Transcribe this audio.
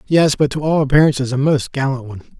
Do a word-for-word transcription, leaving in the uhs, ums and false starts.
Yes, but to all appearances a most gallant one.